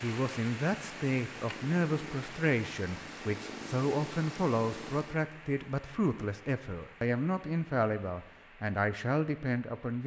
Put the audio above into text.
He was in that state of nervous prostration which so often follows protracted but fruitless effort. I am not infallible, and I shall depend upon